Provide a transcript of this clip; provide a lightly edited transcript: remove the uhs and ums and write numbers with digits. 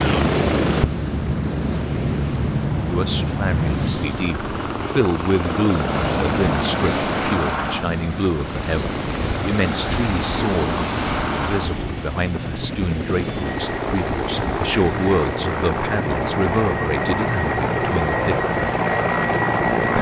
You are fabulously deep, filled with gloom, a thin strip of pure, shining blue of the heaven. Immense trees soared up, invisible behind the festooned draperies of creepers. The short words of the paddles reverberated loudly between the thick